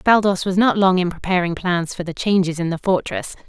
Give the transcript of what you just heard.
Baldos was not long in preparing plans for the changes in the fortress.